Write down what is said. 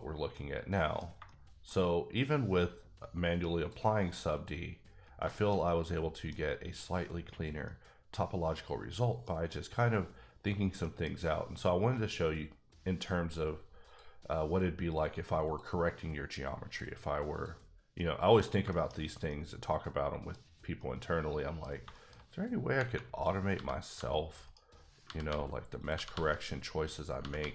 we're looking at now. So even with manually applying sub-D, I feel I was able to get a slightly cleaner topological result by just kind of thinking some things out. And so I wanted to show you in terms of what it'd be like if I were correcting your geometry. If I were, you know, I always think about these things and talk about them with people internally. I'm like, is there any way I could automate myself, you know, like the mesh correction choices I make